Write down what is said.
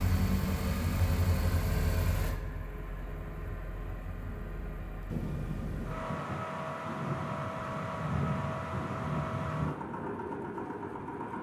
(no speech)